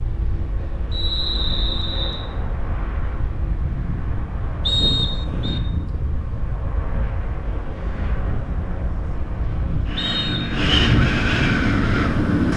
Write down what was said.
(no speech)